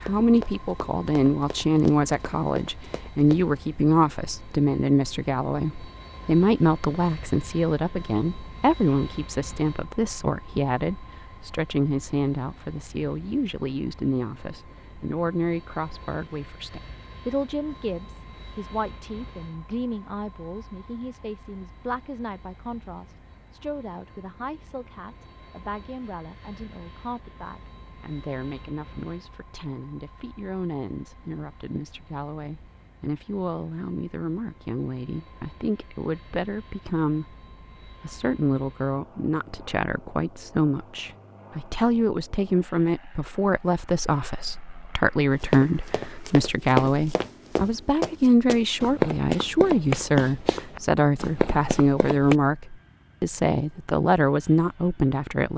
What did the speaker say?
How many people called in while Channing was at college, and you were keeping office? Demanded Mr. Galloway. They might melt the wax and seal it up again. Everyone keeps a stamp of this sort, he added, stretching his hand out for the seal usually used in the office, an ordinary cross-barred wafer stamp. Little Jim Gibbs, his white teeth and gleaming eyeballs making his face seem as black as night by contrast, strode out with a high silk hat, a baggy umbrella, and an old carpet bag. "And there make enough noise for 10 and defeat your own ends," interrupted Mr. Galloway. "And if you will allow me the remark, young lady, I think it would better become a certain little girl not to chatter quite so much." "I tell you it was taken from it before it left this office," tartly returned Mr. Galloway. "I was back again very shortly, I assure you, sir," said Arthur, passing over the remark, to say that the letter was not opened after it left